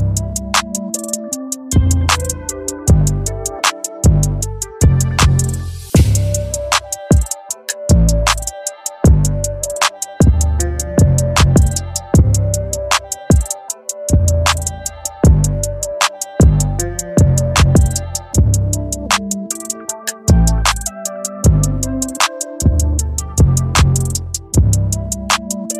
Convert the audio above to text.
(no speech)